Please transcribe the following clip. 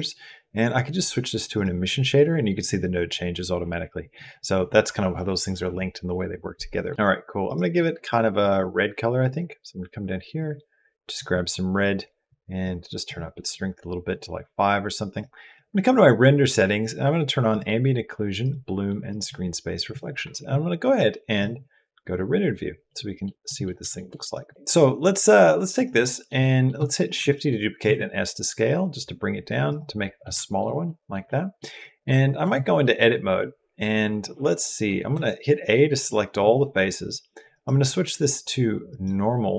And I can just switch this to an emission shader and you can see the node changes automatically. So that's kind of how those things are linked and the way they work together. All right, cool. I'm going to give it kind of a red color, I think. So I'm going to come down here, just grab some red and just turn up its strength a little bit to like 5 or something. I'm going to come to my render settings and I'm going to turn on ambient occlusion, bloom, and screen space reflections. And I'm going to go ahead and go to rendered view so we can see what this thing looks like. So let's take this and let's hit Shift-D to duplicate and S to scale, just to bring it down to make a smaller one like that. And I might go into edit mode and let's see, I'm going to hit A to select all the faces. I'm going to switch this to normal